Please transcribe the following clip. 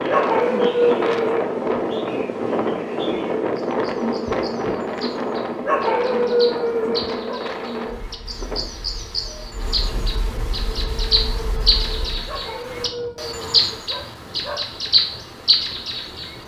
(no speech)